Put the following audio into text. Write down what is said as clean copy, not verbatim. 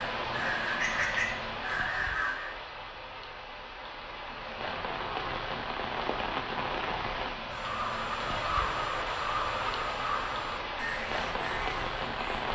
(no speech)